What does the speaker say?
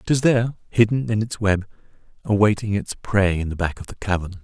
'Tis there, hidden in its web, awaiting its prey in the back of the cavern.